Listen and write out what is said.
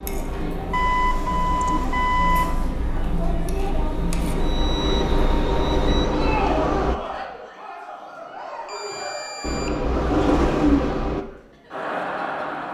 (no speech)